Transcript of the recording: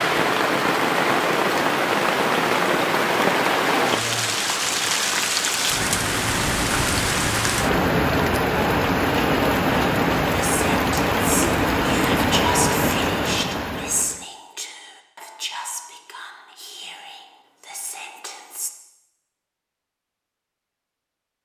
(no speech)